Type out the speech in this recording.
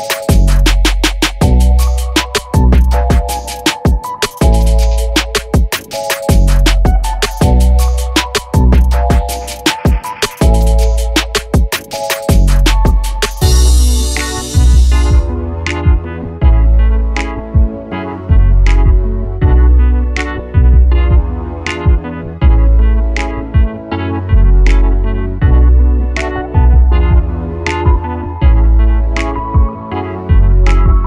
(no speech)